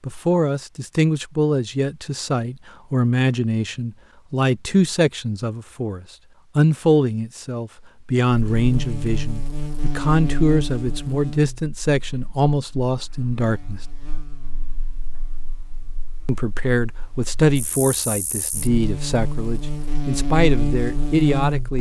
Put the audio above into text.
Before us, distinguishable as yet to sight or imagination, lie two sections of a forest, unfolding itself beyond range of vision, the contours of its more distant section almost lost in darkness. Prepared with studied foresight this deed of sacrilege, in spite of their idiotically